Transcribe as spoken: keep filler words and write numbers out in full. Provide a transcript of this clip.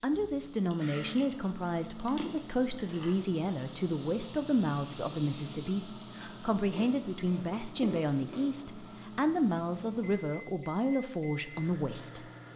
Under this denomination is comprised part of the coast of Louisiana to the west of the mouths of the Mississippi, comprehended between Bastien Bay on the east and the mouths of the river or Bayou La Forge on the west.